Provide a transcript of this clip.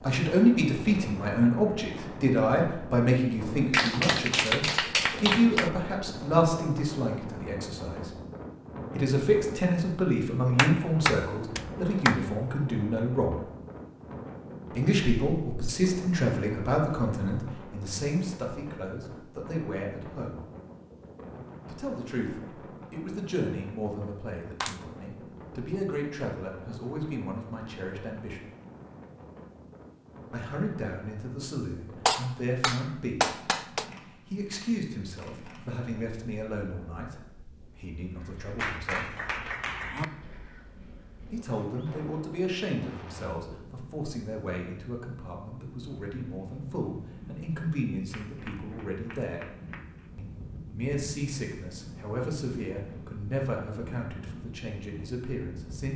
I should only be defeating my own object. Did I, by making you think too much of so, give you a perhaps lasting dislike to the exercise? It is a fixed tenet of belief among uniform circles that a uniform can do no wrong. English people will persist in travelling about the continent in the same stuffy clothes that they wear at home. To tell the truth, it was the journey more than the play that tickled me. To be a great traveller has always been one of my cherished ambitions. I hurried down into the saloon and there found B. He excused himself for having left me alone all night. He need not have troubled himself. He told them they ought to be ashamed of themselves for forcing their way into a compartment that was already more than full and inconveniencing the people already there. Mere seasickness, however severe, could never have accounted for the change in his appearance since